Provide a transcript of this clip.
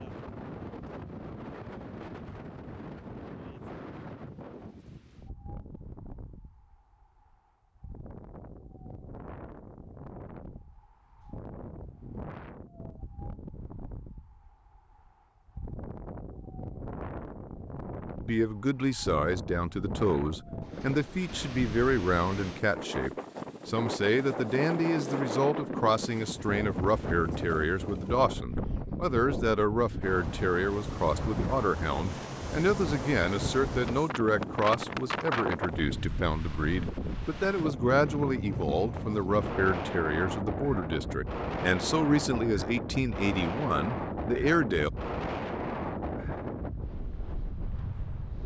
Be of goodly size down to the toes, and the feet should be very round and cat-shaped. Some say that the Dandy is the result of crossing a strain of rough-haired terriers with the Dachshund, others that a rough-haired terrier was crossed with the Otterhound, and others again assert that no direct cross was ever introduced to found the breed, but that it was gradually evolved from the rough-haired terriers of the Border district, and so recently as 1881, the Airedale